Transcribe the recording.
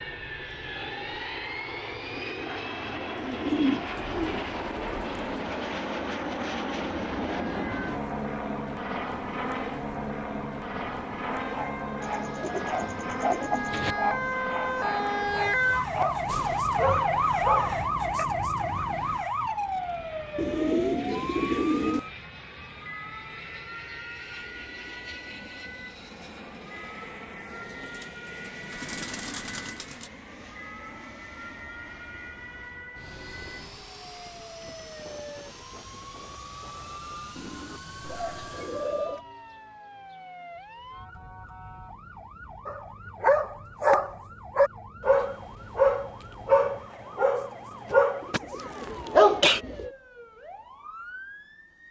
(no speech)